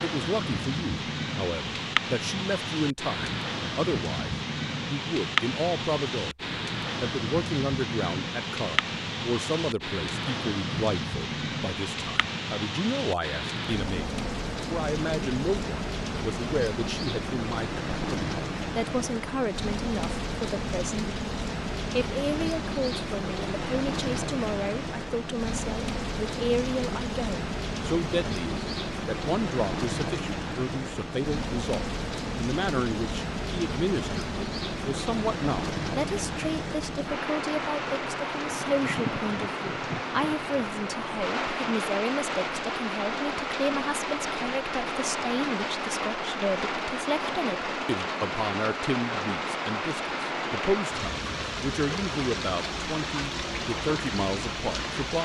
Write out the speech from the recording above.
It was lucky for you, however, that she left you in time. Otherwise, you would, in all probability, have been working underground at Kara, or some other place equally delightful by this time. How did you know, I asked in amazement, for I imagine no one was aware that she had been my companion. That was encouragement enough for the present. If Ariel called for me in the pony chase tomorrow, I thought to myself, with Ariel I go. So deadly is it that one drop is sufficient to produce a fatal result, and the manner in which he administered it was somewhat novel. Let us treat this difficulty about Dexter from a social point of view. I have reason to hope that Miserrimus Dexter can help me to clear my husband's character of the stain which the Scotch verdict has left on it. Upon our tinned meats and biscuits, the post houses, which are usually about 20 to 30 miles apart, supply